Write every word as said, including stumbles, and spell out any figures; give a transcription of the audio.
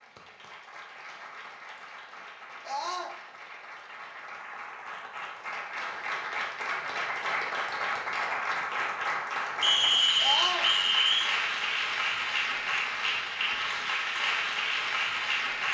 Ah! Ah!